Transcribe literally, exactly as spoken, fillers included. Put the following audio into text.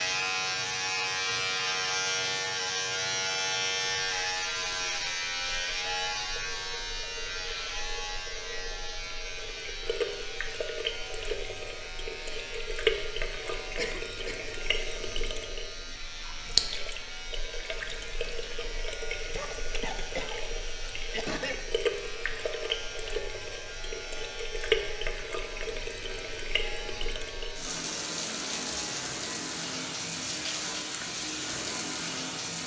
(no speech)